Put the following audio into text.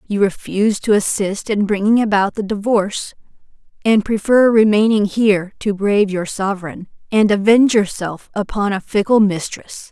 You refuse to assist in bringing about the divorce, and prefer remaining here to brave your sovereign and avenge yourself upon a fickle mistress.